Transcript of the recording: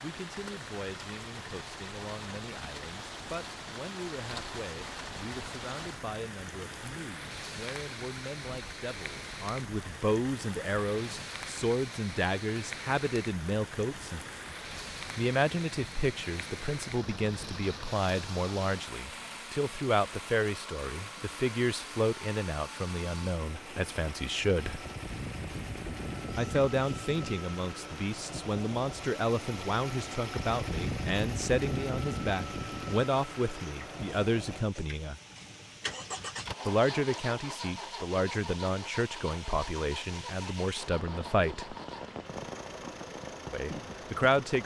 We continued voyaging and coasting along many islands, but when we were halfway, we were surrounded by a number of canoes, wherein were men like devils, armed with bows and arrows, swords and daggers, habited in mail coats. The imaginative pictures, the principle begins to be applied more largely, till throughout the fairy story, the figures float in and out from the unknown, as fancies should. I fell down fainting amongst the beasts when the monster elephant wound his trunk about me and, setting me on his back, went off with me, the others accompanying us. The larger the county seat, the larger the non-church-going population, and the more stubborn the fight. The crowd takes